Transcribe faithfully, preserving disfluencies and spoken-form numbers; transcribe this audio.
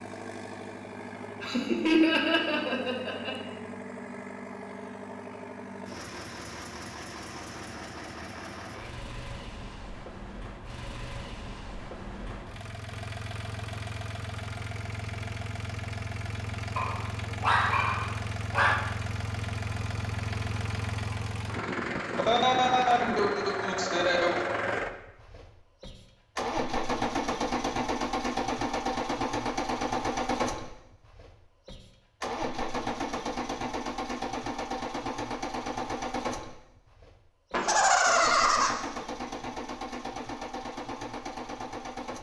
(no speech)